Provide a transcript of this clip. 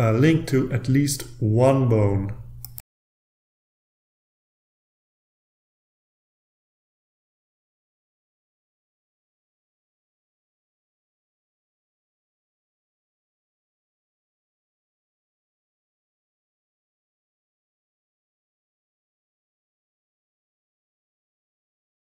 link to at least one bone.